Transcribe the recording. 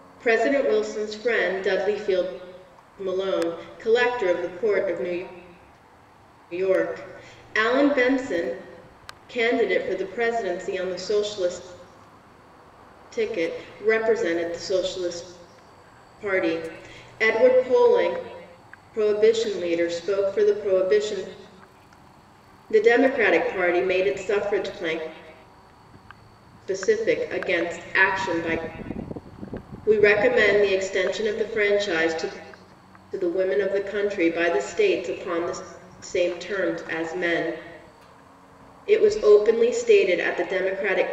President Wilson's friend, Dudley Field Malone, collector of the Port of New York. Alan Benson, candidate for the presidency on the Socialist ticket, represented the Socialist Party. Edward Poling, Prohibition leader, spoke for the Prohibition. The Democratic Party made its suffrage plank specific against action by. We recommend the extension of the franchise to the women of the country by the states upon the same terms as men. It was openly stated at the Democratic